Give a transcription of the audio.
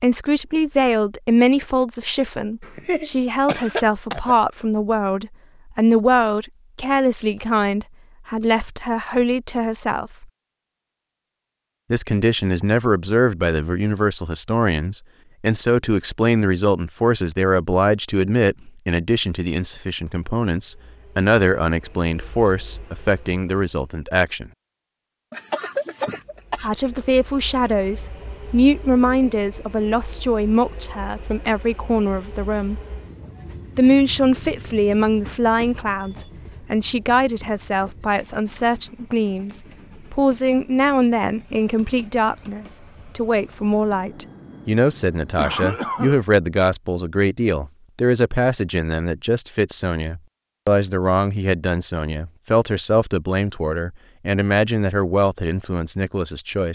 Inscrutably veiled in many folds of chiffon, she held herself apart from the world, and the world, carelessly kind, had left her wholly to herself. This condition is never observed by the universal historians, and so to explain the resultant forces they are obliged to admit, in addition to the insufficient components, another unexplained force affecting the resultant action. Out of the fearful shadows, mute reminders of a lost joy mocked her from every corner of the room. The moon shone fitfully among the flying clouds, and she guided herself by its uncertain gleams, pausing now and then in complete darkness to wait for more light. You know, said Natasha, you have read the Gospels a great deal. There is a passage in them that just fits Sonia. Realized the wrong he had done Sonia, felt herself to blame toward her, and imagined that her wealth had influenced Nicholas's choice.